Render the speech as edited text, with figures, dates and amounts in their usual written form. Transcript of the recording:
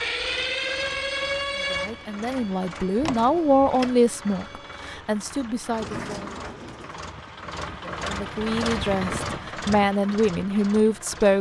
Right, and then in light blue. Now wore only smoke and stood beside the wall. And the queerly dressed men and women who moved spoke